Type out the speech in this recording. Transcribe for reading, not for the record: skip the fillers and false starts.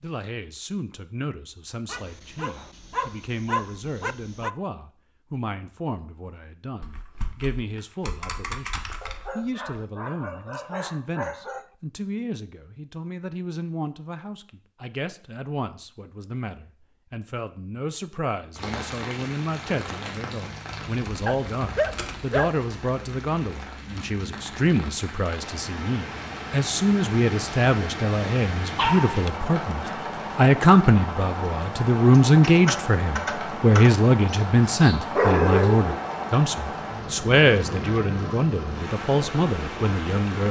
De la Haye soon took notice of some slight change. He became more reserved, and Bavois, whom I informed of what I had done, gave me his full approbation. He used to live alone in his house in Venice, and 2 years ago he told me that he was in want of a housekeeper. I guessed at once what was the matter, and felt no surprise when I saw the women Marchesi and their daughter. When it was all done, the daughter was brought to the gondola, and she was extremely surprised to see me. As soon as we had established De la Haye in his beautiful apartment, I accompanied Bavois to the rooms engaged for him, where his luggage had been sent by my order. Counsel swears that you were in the gondola with a false mother when the young girl